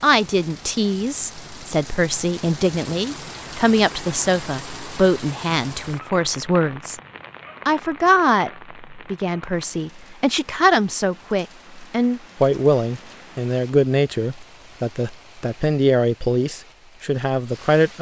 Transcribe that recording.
"I didn't tease," said Percy indignantly, coming up to the sofa, boat in hand, to enforce his words. "I forgot," began Percy, "and she cut 'em so quick, and " quite willing, in their good nature, that the stipendiary police should have the credit